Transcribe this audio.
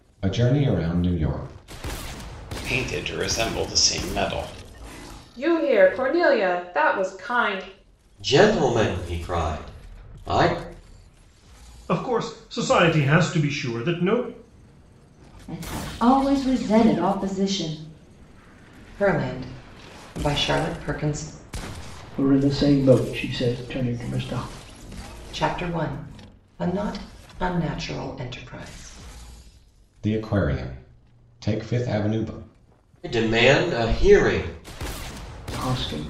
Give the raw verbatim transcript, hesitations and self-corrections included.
A journey around New York. Painted to resemble the same metal. You here, Cornelia, that was kind. Gentlemen, he cried. I... Of course, society has to be sure that no... And have always resented opposition. Herland, by Charlotte Perkins. We're in the same boat, she said, turning to Mister Chapter one. A not unnatural enterprise. The Aquarium. Take Fifth Avenue book. I demand a hearing. Austin